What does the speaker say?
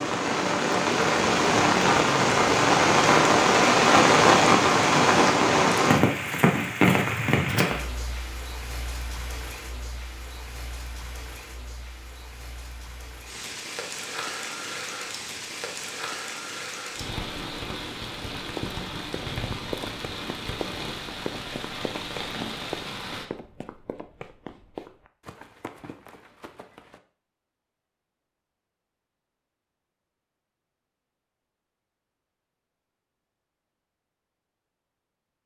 (no speech)